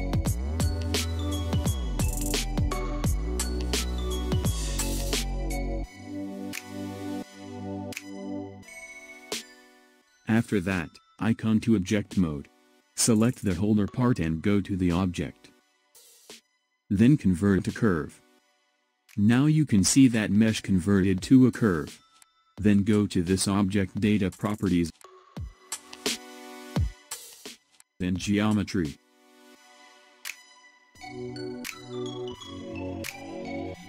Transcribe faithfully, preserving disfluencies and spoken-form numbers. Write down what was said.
After that, icon to object mode. Select the holder part and go to the object. Then convert to curve. Now you can see that mesh converted to a curve. Then go to this object data properties. Then geometry.